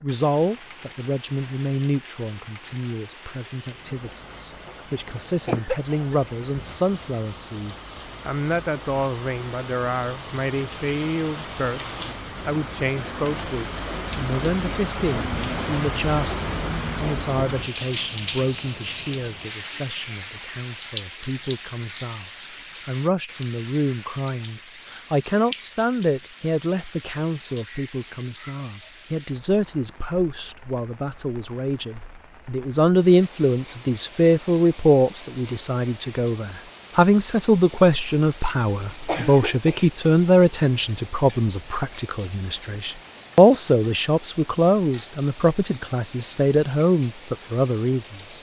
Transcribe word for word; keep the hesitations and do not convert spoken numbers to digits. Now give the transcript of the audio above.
resolved that the regiment remain neutral and continue its present activities, which consisted in peddling rubbers and sunflower seeds. I'm not at all vain, but there are mighty few birds I would change coats with. November fifteenth, Umachasi, the Commissar of Education, broke into tears at the session of the Council of People's Commissars and rushed from the room crying, "I cannot stand it!" He had left the Council of People's Commissars. He had deserted his post while the battle was raging, and it was under the influence of these fearful reports that we decided to go there. Having settled the question of power, the Bolsheviki turned their attention to problems of practical administration. Also, the shops were closed and the propertied classes stayed at home, but for other reasons.